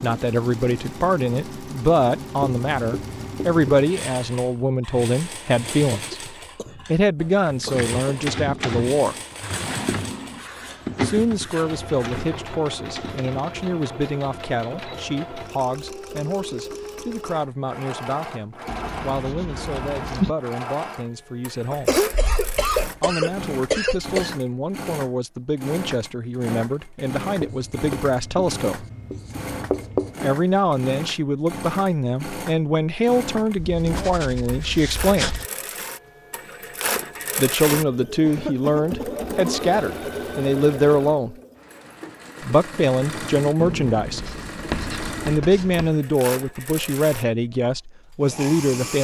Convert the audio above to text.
Not that everybody took part in it, but on the matter, everybody, as an old woman told him, had feelings. It had begun, so he learned, just after the war. Soon the square was filled with hitched horses, and an auctioneer was bidding off cattle, sheep, hogs, and horses to the crowd of mountaineers about him, while the women sold eggs and butter and bought things for use at home. On the mantel were 2 pistols, and in one corner was the big Winchester, he remembered, and behind it was the big brass telescope. Every now and then she would look behind them, and when Hale turned again inquiringly, she explained. The children of the 2, he learned, had scattered, and they lived there alone. Buck Phelan, general merchandise. And the big man in the door with the bushy redhead, he guessed, was the leader of the Phelan